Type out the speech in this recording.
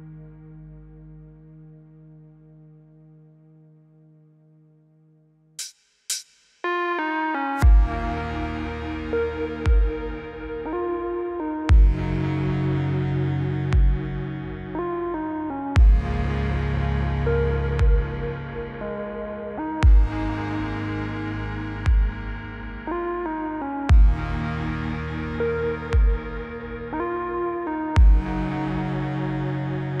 (no speech)